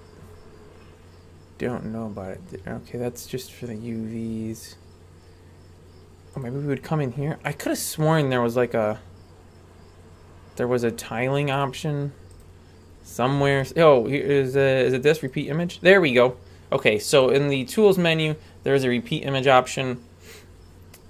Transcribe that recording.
Don't know about it. Okay, that's just for the UVs. Oh, maybe we would come in here. I could have sworn there was like a... There was a tiling option somewhere. Oh, here is it this repeat image? There we go. Okay, so in the tools menu, there is a repeat image option.